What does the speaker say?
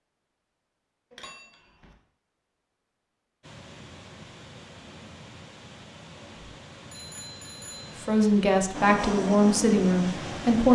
Frozen guest back to the warm sitting room and poured